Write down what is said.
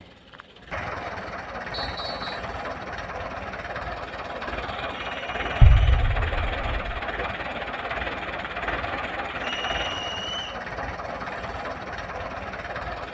(no speech)